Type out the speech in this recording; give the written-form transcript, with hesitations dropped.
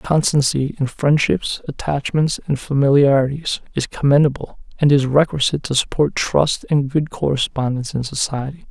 Constancy in friendships, attachments, and familiarities is commendable and is requisite to support trust and good correspondence in society.